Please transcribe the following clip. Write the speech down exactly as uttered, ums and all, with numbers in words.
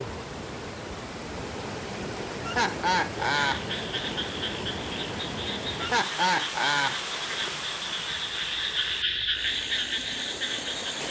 (no speech)